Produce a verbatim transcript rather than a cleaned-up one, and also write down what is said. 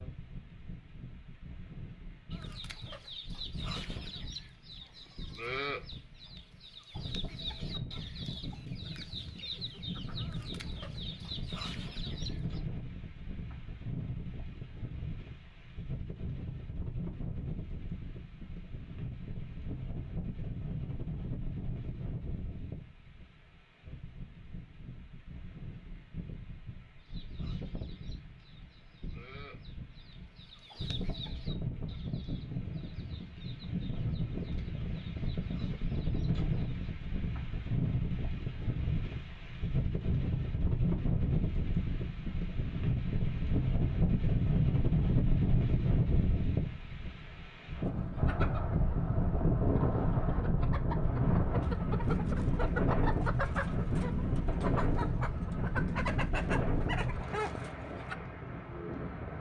(no speech)